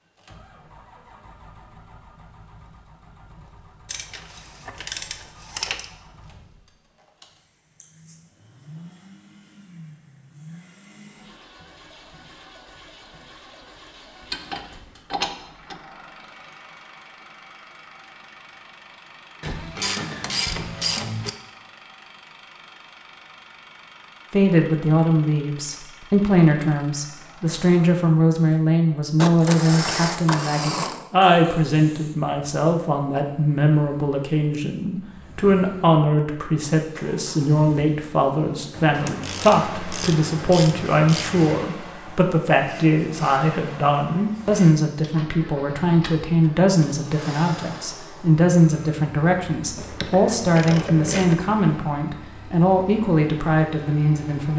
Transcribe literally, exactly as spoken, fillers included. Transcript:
Faded with the autumn leaves. In plainer terms, the stranger from Rosemary Lane was no other than Captain Wragge. I presented myself on that memorable occasion to an honored preceptress in your late father's family. Not to disappoint you, I am sure, but the fact is, I had done. Dozens of different people were trying to attain dozens of different objects, in dozens of different directions, all starting from the same common point, and all equally deprived of the means of information.